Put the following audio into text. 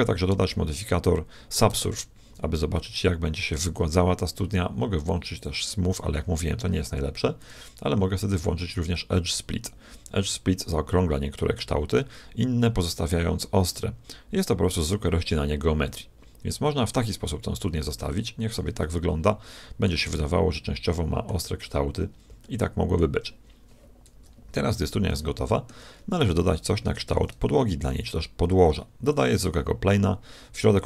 także dodać modyfikator Subsurf, aby zobaczyć, jak będzie się wygładzała ta studnia. Mogę włączyć też Smooth, ale jak mówiłem, to nie jest najlepsze, ale mogę wtedy włączyć również Edge Split. Edge Split zaokrągla niektóre kształty, inne pozostawiając ostre. Jest to po prostu zwykłe rozcinanie geometrii. Więc można w taki sposób tę studnię zostawić, niech sobie tak wygląda. Będzie się wydawało, że częściowo ma ostre kształty i tak mogłoby być. Teraz, gdy studnia jest gotowa, należy dodać coś na kształt podłogi dla niej, czy też podłoża. Dodaję zwykłego plane'a, w środek